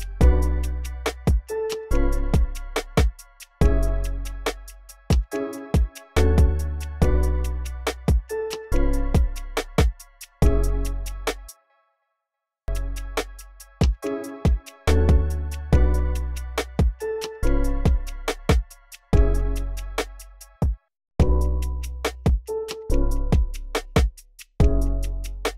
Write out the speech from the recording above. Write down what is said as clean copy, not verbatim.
(no speech)